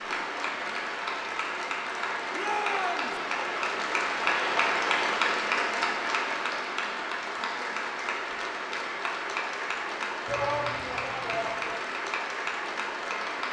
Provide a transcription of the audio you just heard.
(no speech)